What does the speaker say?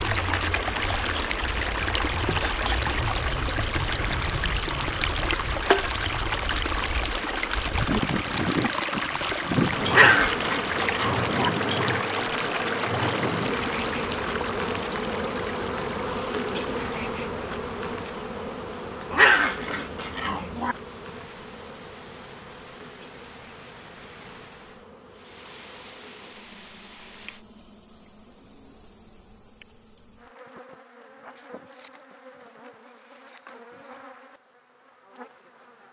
(no speech)